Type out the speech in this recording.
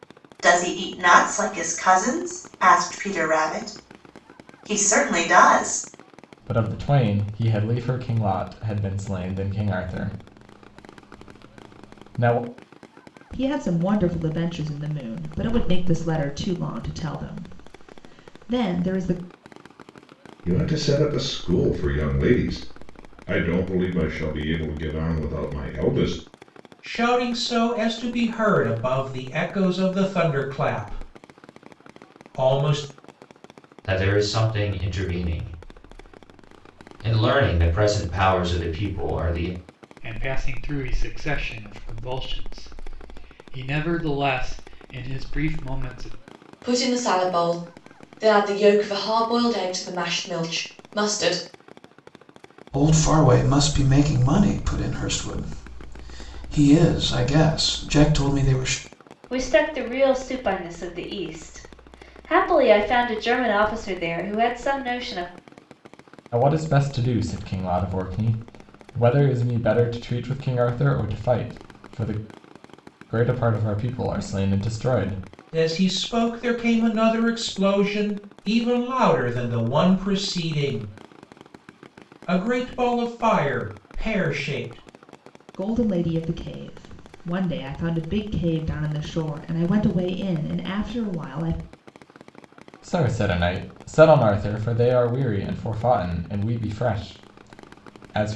"Does he eat nuts like his cousins?" asked Peter Rabbit. "He certainly does." But of the twain, he had liefer King Lot had been slain than King Arthur. Now, he had some wonderful adventures in the moon, but it would make this letter too long to tell them. Then there is the... "You ought to set up a school for young ladies. I don't believe I shall be able to get on without my eldest," shouting so as to be heard above the echoes of the thunderclap. Almost that there is something intervening. In learning the present powers of the people are the... and passing through a succession of convulsions. He nevertheless, in his brief moments... "Put in the salad bowl. Then add the yolk of a hard-boiled egg to the mashed milch. Mustard." "Old Farway must be making money," put in Hurstwood. "He is, I guess. Jack told me they were..." "We stuck the real supineness of the East. Happily I found a German officer there who had some notion of..." "Now what is best to do," said King Lot of Orkney. "Whether is it better to treat with King Arthur or to fight? For the greater part of our people are slain and destroyed." As he spoke there came another explosion, even louder than the one preceding. A great ball of fire, pear-shaped. Golden Lady of the Cave. One day I found a big cave down on the shore, and I went away in, and after a while I... "Sir," said a knight, "set on Arthur, for they are weary and forfoughten, and we be fresh."